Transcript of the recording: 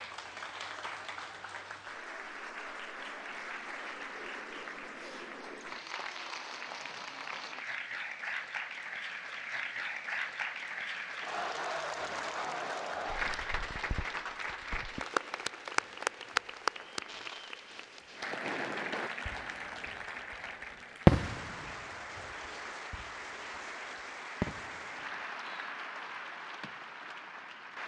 (no speech)